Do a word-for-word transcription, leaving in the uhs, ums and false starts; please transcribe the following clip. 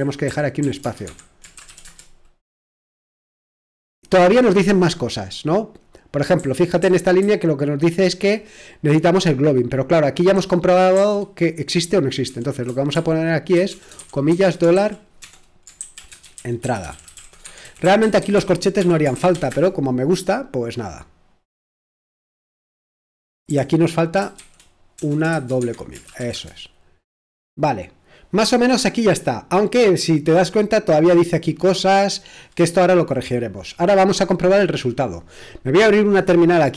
Tenemos que dejar aquí un espacio. Todavía nos dicen más cosas, ¿no? Por ejemplo, fíjate en esta línea que lo que nos dice es que necesitamos el globing, pero claro, aquí ya hemos comprobado que existe o no existe. Entonces lo que vamos a poner aquí es comillas dólar entrada. Realmente aquí los corchetes no harían falta, pero como me gusta, pues nada. Y aquí nos falta una doble comilla, eso es. Vale, más o menos aquí ya está, aunque si te das cuenta todavía dice aquí cosas, que esto ahora lo corregiremos. Ahora vamos a comprobar el resultado. Me voy a abrir una terminal aquí.